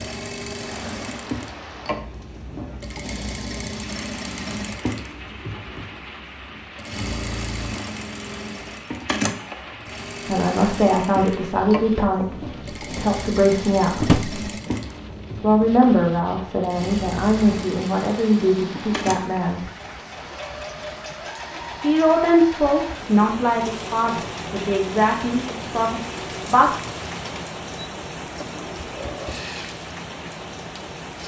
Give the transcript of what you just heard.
And I must say I found it decidedly tonic. It helped to brace me out. "Well, remember, Ralph," said Annie, "that I'm with you, and whatever you do, just keep that man." He wrote and spoke, not like his father, with the exactness of Scottish buck.